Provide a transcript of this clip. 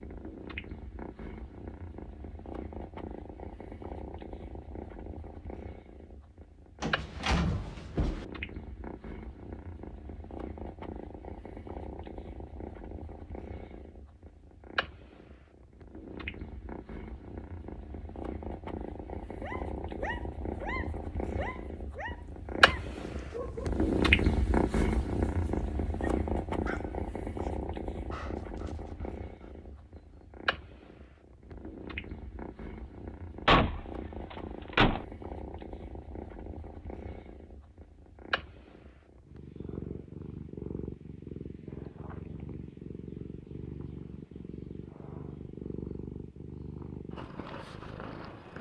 (no speech)